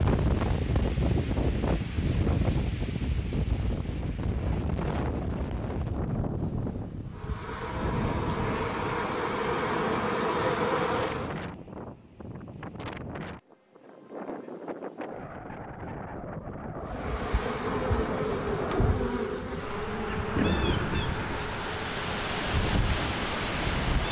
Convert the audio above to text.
(no speech)